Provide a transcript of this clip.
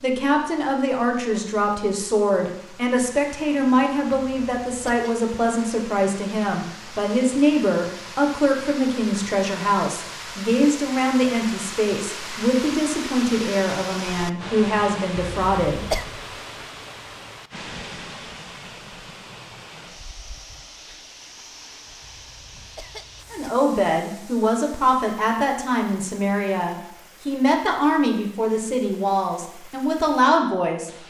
The captain of the archers dropped his sword, and a spectator might have believed that the sight was a pleasant surprise to him, but his neighbor, a clerk from the king's treasure house, gazed around the empty space with the disappointed air of a man who has been defrauded. Obed, who was a prophet at that time in Samaria, he met the army before the city walls, and with a loud voice